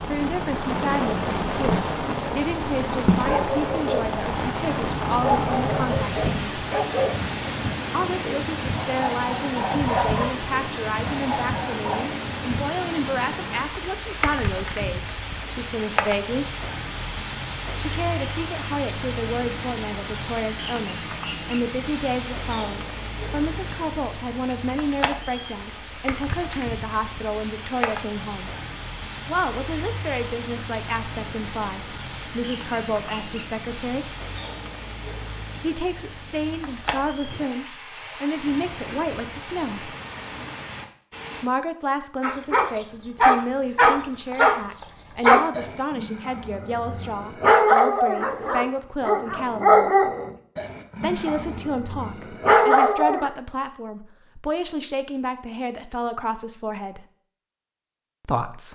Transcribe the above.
Her indifference and sadness disappeared, leaving place to a quiet peace and joy that was contagious for all who came in contact with her. All this business of sterilizing and fumigating and pasteurizing and vaccinating and boiling in boracic acid wasn't fun in those days, she finished vaguely. She carried a secret heartache through the worried fortnight of Victoria's illness and the busy days that followed, for Mrs. Carr-Boldt had one of many nervous breakdowns and took her turn at the hospital when Victoria came home. Well, what does this very businesslike aspect imply? Mrs. Carr-Boldt asked her secretary. He takes it stained and scarred with sin, and then he makes it white like the snow. Margaret's last glimpse of his face was between Lily's pink and cherry hat and Maud's astonishing headgear of yellow straw, gold braid, spangled quills, and calabash. Then she listened to him talk, as he strode about the platform, boyishly shaking back the hair that fell across his forehead. Thoughts.